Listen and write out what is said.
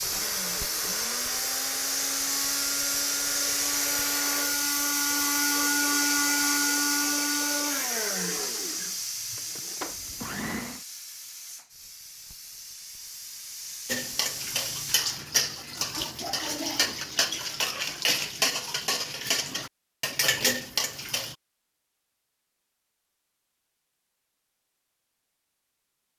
(no speech)